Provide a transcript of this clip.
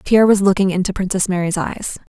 Pierre was looking into Princess Mary's eyes.